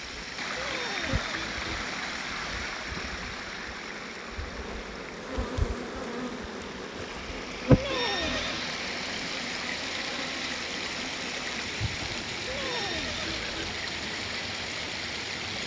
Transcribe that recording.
(no speech)